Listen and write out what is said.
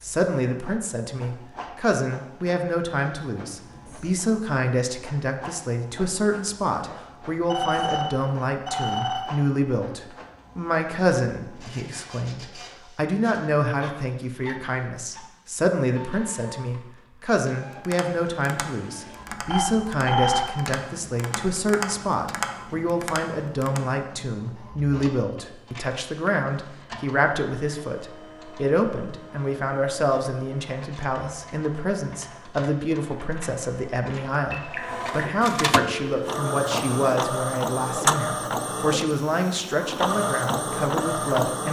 Suddenly the prince said to me, "Cousin, we have no time to lose. Be so kind as to conduct this lady to a certain spot where you will find a dome-like tomb, newly built." "My cousin," he exclaimed, "I do not know how to thank you for your kindness." Suddenly the prince said to me, "Cousin, we have no time to lose. Be so kind as to conduct this lady to a certain spot where you will find a dome-like tomb, newly built." He touched the ground. He rapped it with his foot. It opened, and we found ourselves in the enchanted palace, in the presence of the beautiful princess of the Ebony Isle. But how different she looked from what she was when I had last seen her, for she was lying stretched on the ground, covered with blood, and